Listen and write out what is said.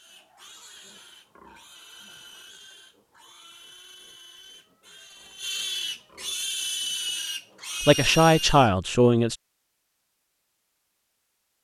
Like a shy child showing its